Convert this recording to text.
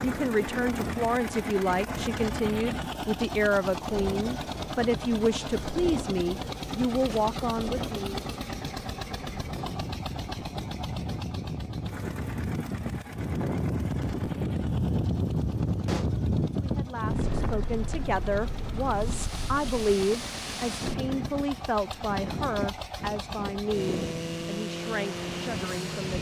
You can return to Florence if you like, she continued, with the air of a queen. But if you wish to please me, you will walk on with me. We had last spoken together was, I believe, as painfully felt by her as by me, and he shrank shuddering from the